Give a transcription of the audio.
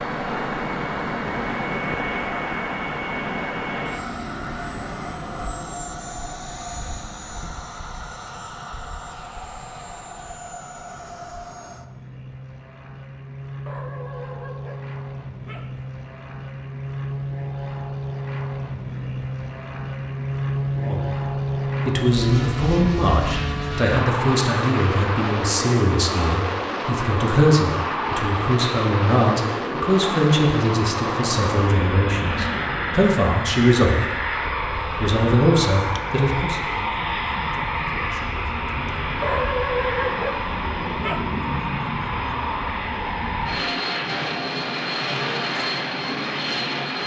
It was in the following March that I had the first idea of there being a serious feeling, Heathcliff to Ursula, between Crusoe and her aunt. A close friendship had existed for several generations. So far she resolving also that if possible,